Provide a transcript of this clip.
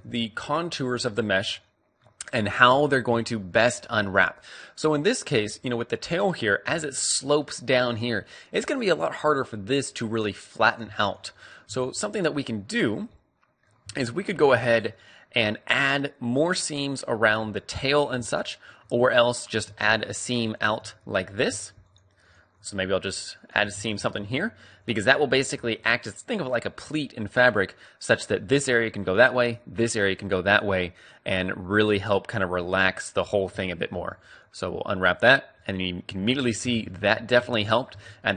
the contours of the mesh and how they're going to best unwrap. So in this case, with the tail here, as it slopes down here, it's going to be a lot harder for this to really flatten out. So something that we can do is we could go ahead and add more seams around the tail and such, or else just add a seam out like this. So maybe I'll just add a seam something here, because that will basically act as, think of it like a pleat in fabric, such that this area can go that way, this area can go that way, and really help kind of relax the whole thing a bit more. So we'll unwrap that, and you can immediately see that definitely helped. And